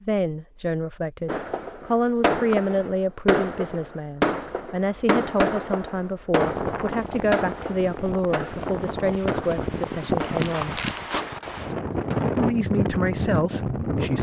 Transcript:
Then, Joan reflected, Colin was preeminently a prudent businessman, and as he had told her some time before, would have to go back to the Upper Leura before the strenuous work of the session came on. "Leave me to myself," she